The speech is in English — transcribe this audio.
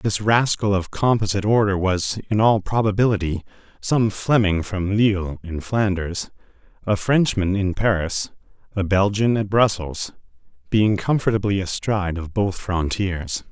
This rascal of composite order was, in all probability, some Fleming from Lille in Flanders, a Frenchman in Paris, a Belgian at Brussels, being comfortably astride of both frontiers.